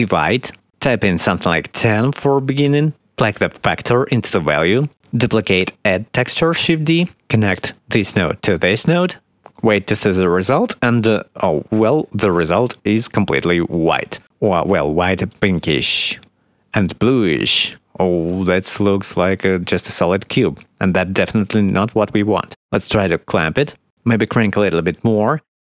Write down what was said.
divide, type in something like 10 for beginning, plug the factor into the value, duplicate add texture, Shift-D, connect this node to this node, wait to see the result, and oh, well, the result is completely white. Or, well, white, pinkish, and bluish. Oh, that looks like just a solid cube, and that's definitely not what we want. Let's try to clamp it, maybe crank a little bit more,